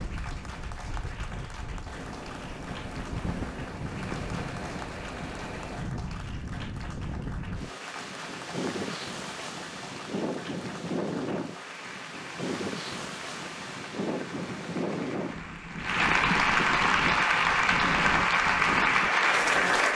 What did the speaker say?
(no speech)